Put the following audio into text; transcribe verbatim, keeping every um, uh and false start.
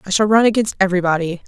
I shall run against everybody.